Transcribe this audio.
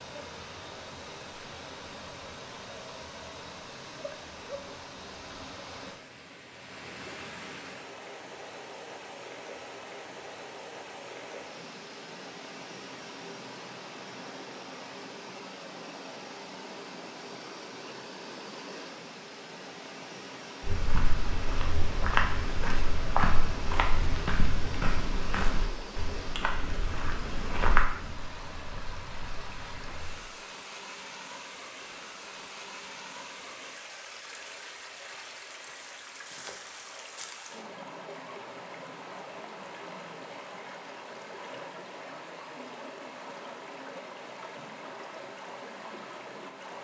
(no speech)